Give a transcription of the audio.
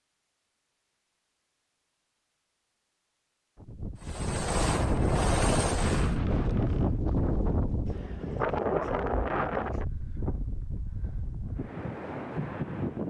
(no speech)